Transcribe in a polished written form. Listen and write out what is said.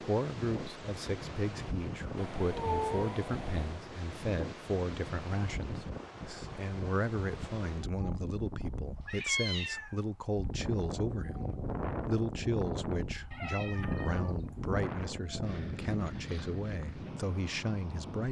4 groups of 6 pigs each were put in 4 different pens and fed 4 different rations. And wherever it finds one of the little people, it sends little cold chills over him. Little chills which jolly, round, bright Mr. Sun cannot chase away, though he shine his bright